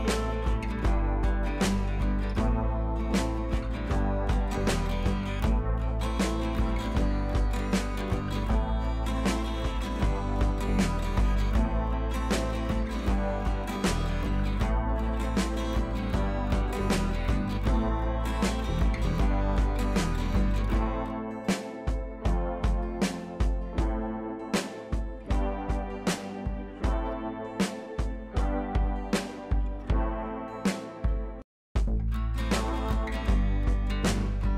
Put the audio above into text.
(no speech)